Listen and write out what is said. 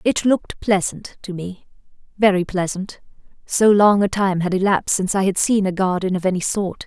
It looked pleasant to me, very pleasant. So long a time had elapsed since I had seen a garden of any sort,